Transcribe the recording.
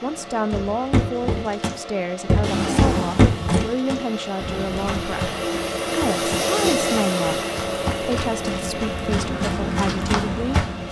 Once down the long 4 flights of stairs that held on the sidewalk, William Henshaw drew a long breath. "Yes, Manuel," protested the sweet-faced cripple agitatedly.